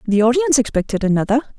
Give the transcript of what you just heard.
The audience expected another